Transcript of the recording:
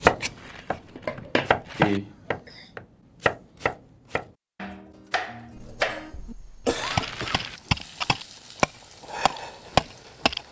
(no speech)